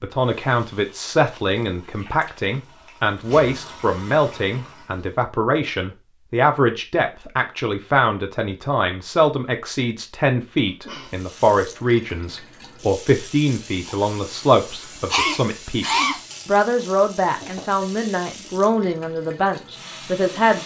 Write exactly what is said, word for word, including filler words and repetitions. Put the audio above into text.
but on account of its settling and compacting, and waste from melting and evaporation, the average depth actually found at any time seldom exceeds ten feet in the forest regions, or fifteen feet along the slopes of the summit peaks. Brothers rode back and found Midnight groaning under the bench, with his head